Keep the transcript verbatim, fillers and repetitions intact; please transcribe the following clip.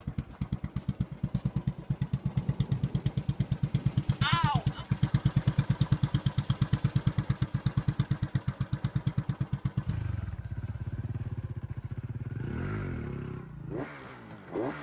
Ow!